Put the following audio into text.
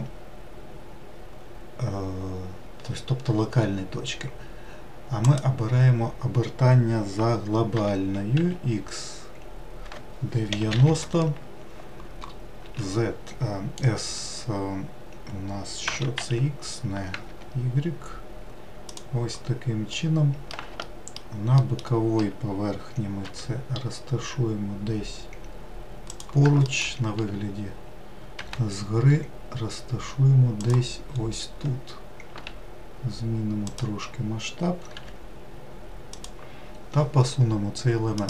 тобто локальні точки. А ми обираємо обертання за глобальною X90, Z, S у нас що це X, не Y. Ось таким чином. На боковій поверхні ми це розташуємо десь поруч, на вигляді згори розташуємо десь ось тут. Змінимо трошки масштаб та посунемо цей елемент.